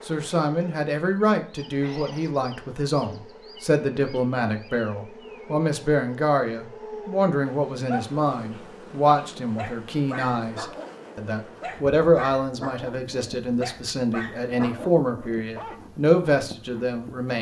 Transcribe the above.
Sir Simon had every right to do what he liked with his own, said the diplomatic Beryl, while Miss Berengaria, wondering what was in his mind, watched him with her keen eyes, and that whatever islands might have existed in this vicinity at any former period, no vestige of them remained.